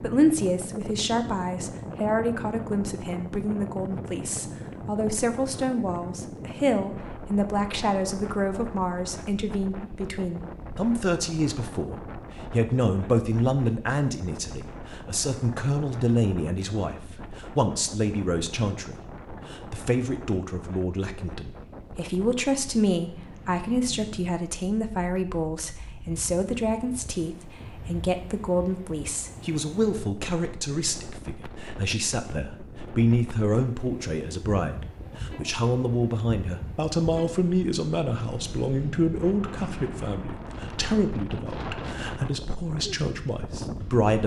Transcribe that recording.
But Lynceus, with his sharp eyes, had already caught a glimpse of him bringing the golden fleece, although several stone walls, a hill, and the black shadows of the Grove of Mars intervened between. Some 30 years before, he had known, both in London and in Italy, a certain Colonel Delaney and his wife, once Lady Rose Chantry, the favourite daughter of Lord Lackington. If you will trust to me, I can instruct you how to tame the fiery bulls, and sow the dragon's teeth, and get the golden fleece. He was a willful, characteristic figure as she sat there, beneath her own portrait as a bride, which hung on the wall behind her. About a mile from me is a manor house belonging to an old Catholic family, terribly devout, and as poor as church mice. Bride